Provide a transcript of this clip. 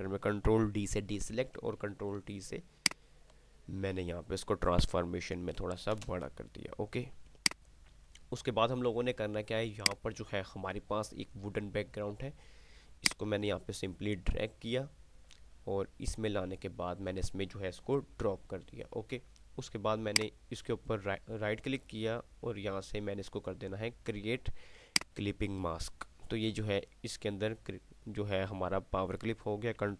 में control D से डीसिलेक्ट और कंट्रोल टी से मैंने यहाँ पे इसको ट्रांसफॉर्मेशन में थोड़ा सा बड़ा कर दिया। ओके, उसके बाद हम लोगों ने करना क्या है, यहाँ पर जो है हमारे पास एक वुडन बैकग्राउंड है, इसको मैंने यहाँ पे सिंपली ड्रैग किया और इसमें लाने के बाद मैंने इसमें जो है इसको ड्रॉप कर दिया। ओके, उसके बाद मैंने इसके ऊपर राइट क्लिक किया और यहाँ से मैंने इसको कर देना है क्रिएट क्लिपिंग मास्क। तो ये जो है इसके अंदर जो है हमारा पावर क्लिप हो गया।